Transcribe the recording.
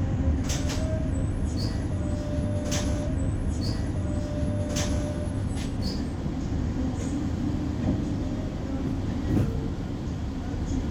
(no speech)